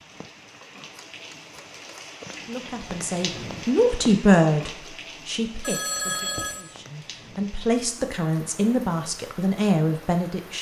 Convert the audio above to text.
Look up and say, "Naughty bird." She picked with dedication and placed the currants in the basket with an air of benediction.